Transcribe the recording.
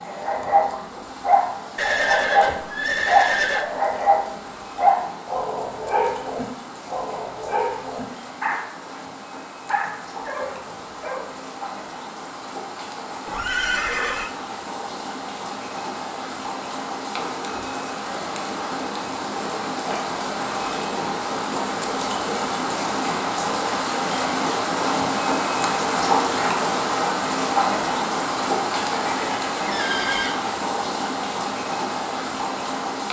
(no speech)